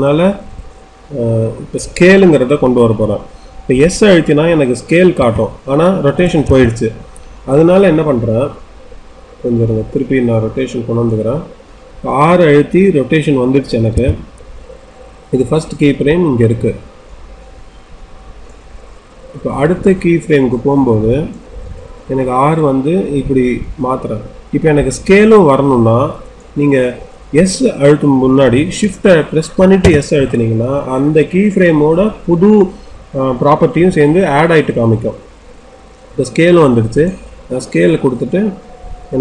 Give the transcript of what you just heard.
அதனால இப்போ ஸ்கேலுங்கிறத கொண்டு வர போகிறேன். இப்போ எஸ் அழுத்தினா எனக்கு ஸ்கேல் காட்டும், ஆனால் ரொட்டேஷன் போயிடுச்சு. அதனால என்ன பண்ணுறேன், கொஞ்சம் திருப்பி நான் ரொட்டேஷன் கொண்டு வந்துக்கிறேன். 6 அழுத்தி ரொட்டேஷன் வந்துடுச்சு எனக்கு. இது ஃபஸ்ட் கீ ஃப்ரேம் இங்கே இருக்குது. இப்போ அடுத்த கீ ஃப்ரேமுக்கு போகும்போது எனக்கு 6 வந்து இப்படி மாற்றுறேன். இப்போ எனக்கு ஸ்கேலும் வரணும்னா நீங்கள் எஸ் அழுத்தும் முன்னாடி ஷிஃப்ட்டை ப்ரெஸ் பண்ணிவிட்டு எஸ் அழுத்தினீங்கன்னா அந்த கீ ஃப்ரேமோட புது ப்ராப்பர்ட்டியும் சேர்ந்து ஆட் ஆகிட்டு காமிக்கும். இப்போ ஸ்கேலும் வந்துடுச்சு. நான் ஸ்கேலில் கொடுத்துட்டு